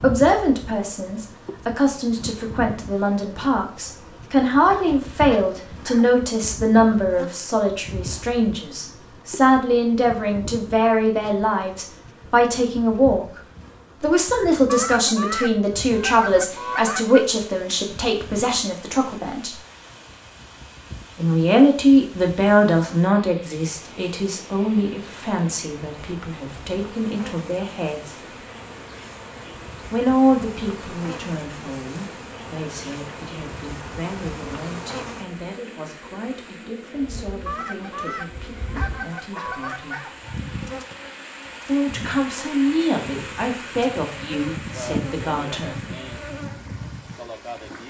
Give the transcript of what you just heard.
Observant persons, accustomed to frequent the London parks, can hardly have failed to notice the number of solitary strangers, sadly endeavouring to vary their lives by taking a walk. There was some little discussion between the two travellers as to which of them should take possession of the truckle bed. In reality, the bell does not exist. It is only a fancy that people have taken into their heads. When all the people returned home, they said it had been very romantic and that it was quite a different sort of thing to a picnic or tea party. "Don't come so near me, I beg of you," said the garter.